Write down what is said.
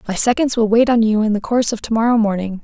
My seconds will wait on you in the course of tomorrow morning.